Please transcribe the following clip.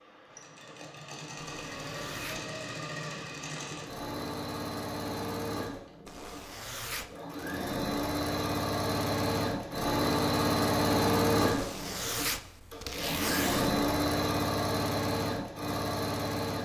(no speech)